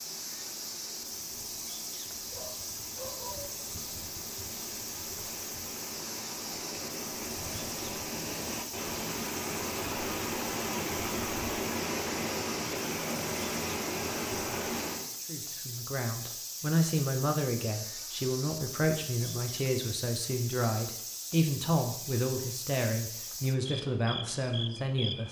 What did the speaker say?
From the ground. When I see my mother again, she will not reproach me that my tears were so soon dried. Even Tom, with all his staring, knew as little about the sermon as any of us.